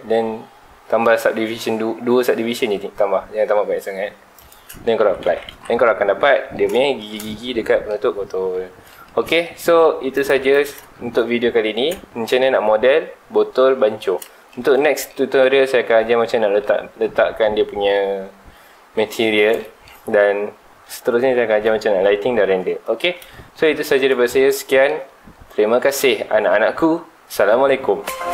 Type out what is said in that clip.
then tambah subdivision, 2 subdivision je tambah, jangan tambah banyak sangat. Then korang apply, then korang akan dapat dia punya gigi-gigi dekat penutup botol. Ok, so itu saja untuk video kali ni. Macam mana nak model botol bancuh. Untuk next tutorial saya akan ajar macam nak letakkan dia punya material, dan seterusnya saya akan ajar macam nak lighting dan render. Ok, so itu saja daripada saya. Sekian, terima kasih anak-anakku. Assalamualaikum.